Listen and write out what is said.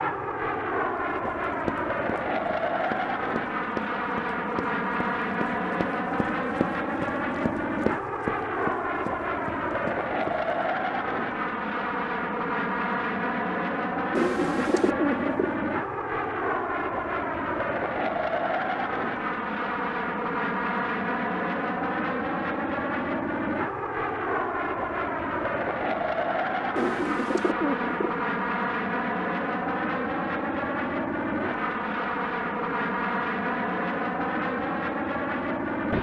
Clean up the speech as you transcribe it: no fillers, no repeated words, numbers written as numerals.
(no speech)